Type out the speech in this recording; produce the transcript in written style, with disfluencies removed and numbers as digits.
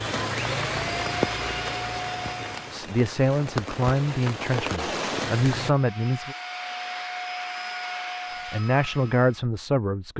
The assailants had climbed the entrenchment, a new summit municipal, and National Guards from the suburbs